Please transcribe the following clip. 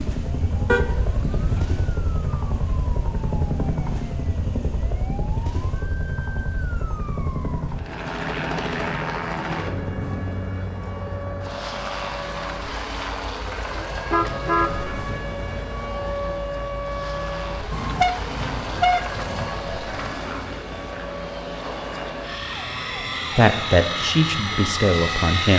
That she should bestow upon him